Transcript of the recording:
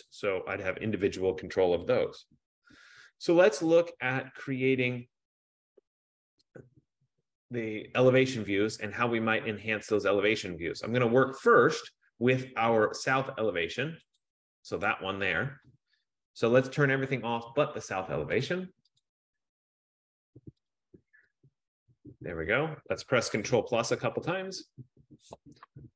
So I'd have individual control of those. So let's look at creating the elevation views and how we might enhance those elevation views. I'm going to work first with our south elevation. So that one there. So let's turn everything off but the south elevation. There we go. Let's press Control+ a couple times.